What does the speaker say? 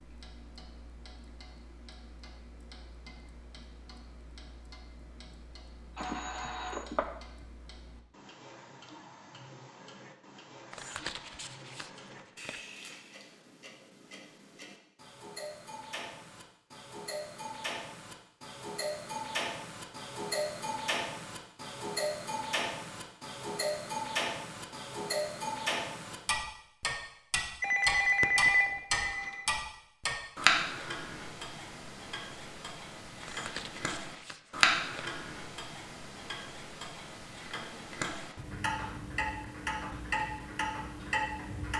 (no speech)